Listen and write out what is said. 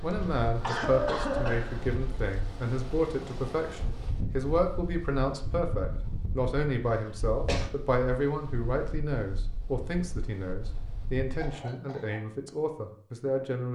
When a man has purposed to make a given thing and has brought it to perfection, his work will be pronounced perfect, not only by himself, but by everyone who rightly knows, or thinks that he knows, the intention and aim of its author, as they are generally